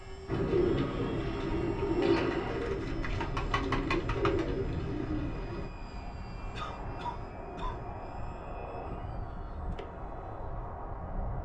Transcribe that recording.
(no speech)